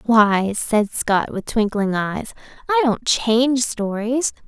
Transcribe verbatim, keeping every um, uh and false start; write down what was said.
"Why," said Scott with twinkling eyes, "I don't change stories.